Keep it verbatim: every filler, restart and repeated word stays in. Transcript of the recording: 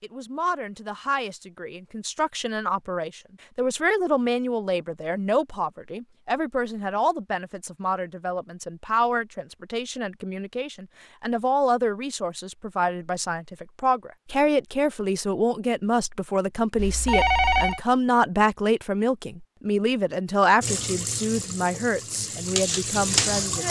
It was modern to the highest degree in construction and operation. There was very little manual labor there, no poverty. Every person had all the benefits of modern developments in power, transportation, and communication, and of all other resources provided by scientific progress. Carry it carefully so it won't get mussed before the company see it, and come not back late for milking. Me leave it until after she'd soothed my hurts, and we had become friends again.